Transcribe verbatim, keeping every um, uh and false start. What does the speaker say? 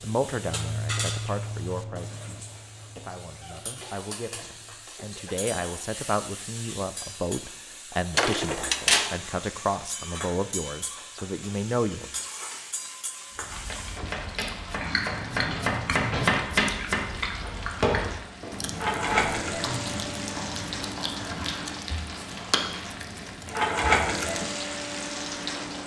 The motor down there, I set apart for your presence. If I want another, I will give it. And today I will set about looking you up a boat and fishing tackle, and cut a cross on the bow of yours, so that you may know yours.